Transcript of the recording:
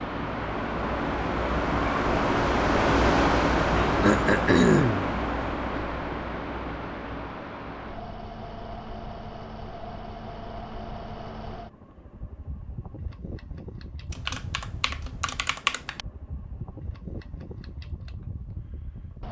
(no speech)